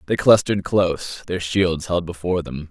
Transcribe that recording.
They clustered close, their shields held before them.